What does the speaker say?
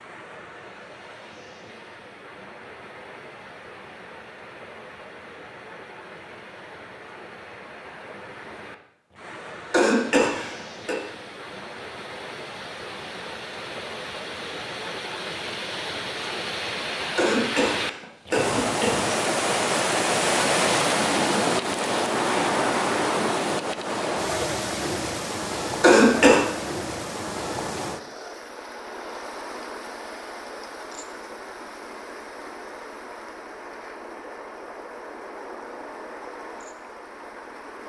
(no speech)